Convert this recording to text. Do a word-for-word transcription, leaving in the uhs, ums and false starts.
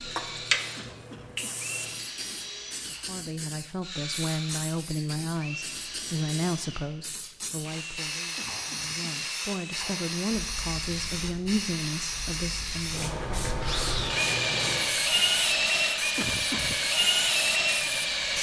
Hardly had I felt this when, by opening my eyes, as I now suppose, the light poured in again, for I discovered one of the causes of the uneasiness of this amazing